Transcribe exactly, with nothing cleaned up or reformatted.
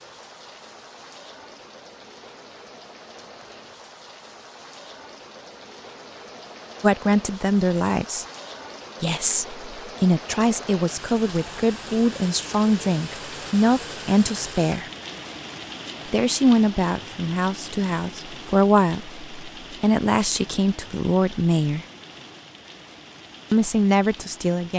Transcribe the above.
What granted them their lives? Yes, in a trice it was covered with good food and strong drink, enough and to spare. There she went about from house to house for a while, and at last she came to the Lord Mayor, promising never to steal again.